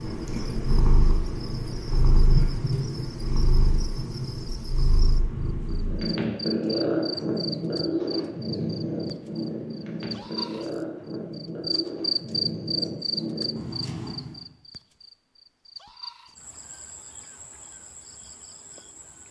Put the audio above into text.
(no speech)